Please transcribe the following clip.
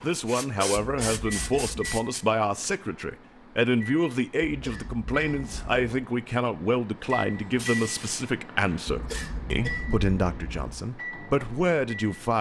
This one, however, has been forced upon us by our secretary, and in view of the age of the complainants, I think we cannot well decline to give them a specific answer. Put in Dr. Johnson. But where did you find